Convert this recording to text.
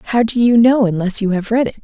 How do you know unless you have read it?